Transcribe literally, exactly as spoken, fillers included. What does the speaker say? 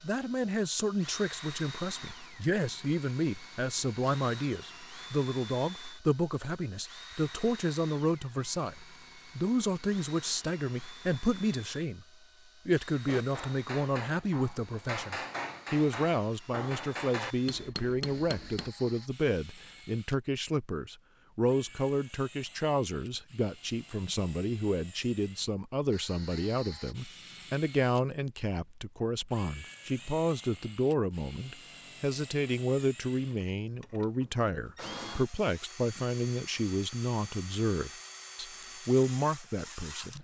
That man has certain tricks which impress me. Yes, even me, has sublime ideas. The Little Dog, the Book of Happiness, the torches on the road to Versailles. Those are things which stagger me and put me to shame. It could be enough to make one unhappy with the profession." He was roused by Mister Fledgeby's appearing erect at the foot of the bed, in Turkish slippers, rose-colored Turkish trousers, got cheap from somebody who had cheated some other somebody out of them, and a gown and cap to correspond. She paused at the door a moment, hesitating whether to remain or retire, perplexed by finding that she was not observed. "We'll mark that person,"